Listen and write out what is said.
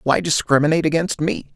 Why discriminate against me?